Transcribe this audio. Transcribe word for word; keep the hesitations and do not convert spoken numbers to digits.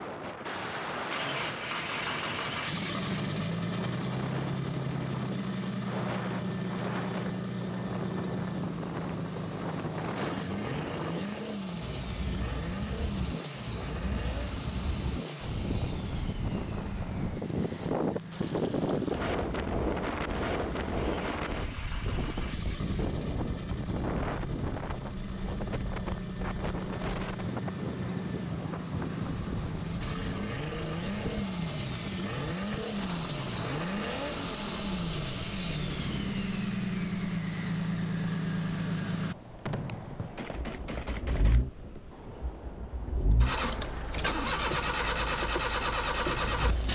(no speech)